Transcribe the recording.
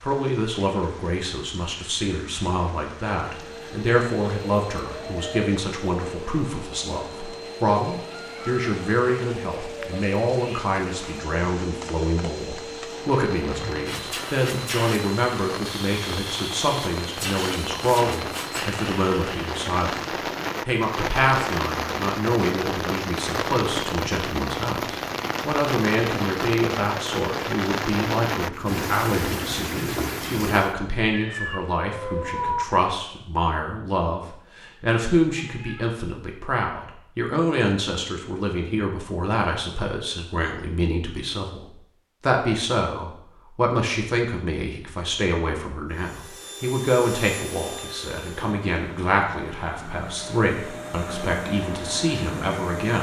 Surely this lover of Grace's must have seen her smile like that, and therefore had loved her and was giving such wonderful proof of his love. Froggle, here's your very good health, and may all unkindness be drowned in the flowing bowl. Look at me, Miss Greaves. Then Johnny remembered that the Major had said something as to knowing Miss Froggle, and for the moment he was silent. Came up the path line, not knowing that it would lead me so close to a gentleman's house. What other man can there be of that sort who would be likely to come to Allington to see me? She would have a companion for her life whom she could trust, admire, love, and of whom she could be infinitely proud. Your own ancestors were living here before that, I suppose, said Bromley, meaning to be civil. That be so. What must she think of me if I stay away from her now? He would go and take a walk, he said, and come again exactly at 3:30. I don't expect even to see him ever again.